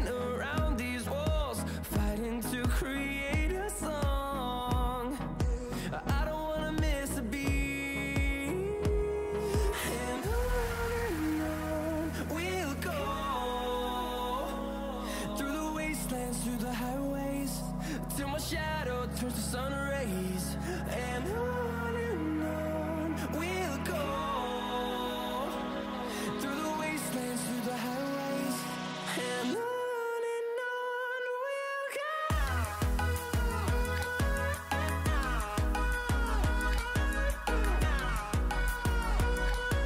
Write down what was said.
around these walls, fighting to create a song. I don't wanna miss a beat. And on we'll go, through the wastelands, through the highways, till my shadow turns to sun rays. And on we'll go, through the wastelands, through the highways, and on.